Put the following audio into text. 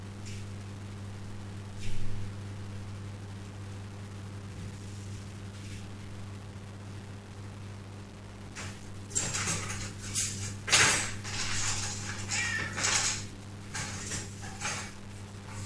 (no speech)